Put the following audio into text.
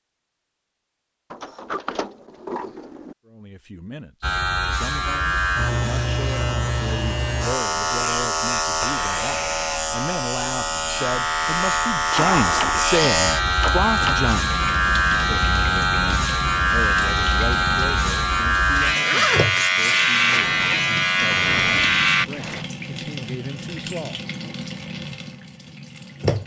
For only a few minutes. Sometimes he did not show at all before we worried what Eric meant to do by that, and then laughed and said it must be giants sailing, frost giants. Couldn't make anything out. Eric let his right blowhole turn 2 hours into the first he knew. He started laughing and grinning, but Tina gave him 2 slaws.